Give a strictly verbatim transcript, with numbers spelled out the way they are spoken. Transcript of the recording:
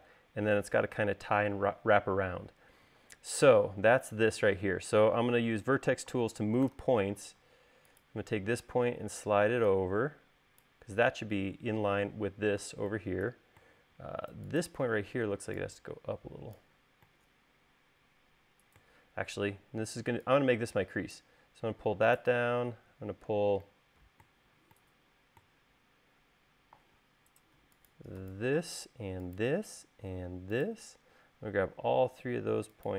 and then it's got to kind of tie and wrap around. So that's this right here. So I'm going to use vertex tools to move points. I'm going to take this point and slide it over, because that should be in line with this over here. Uh, this point right here looks like it has to go up a little. Actually, this is going to, I'm going to make this my crease. So I'm going to pull that down. I'm going to pull this and this and this. I'm going to grab all three of those points.